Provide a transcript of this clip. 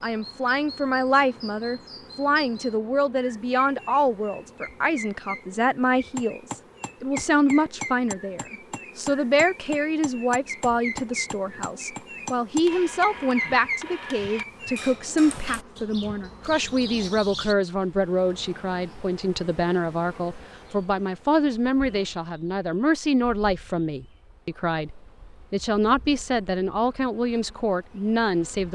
I am flying for my life, Mother. Flying to the world that is beyond all worlds, for Eisenkopf is at my heels. It will sound much finer there. So the bear carried his wife's body to the storehouse, while he himself went back to the cave to cook some pap for the mourner. "Crush we these rebel curs von Brederode," she cried, pointing to the banner of Arkell, "for by my father's memory they shall have neither mercy nor life from me," she cried. "It shall not be said that in all Count William's court none save the